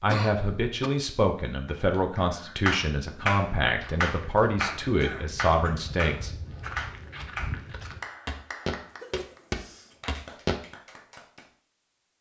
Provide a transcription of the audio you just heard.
I have habitually spoken of the Federal Constitution as a compact and of the parties to it as sovereign states.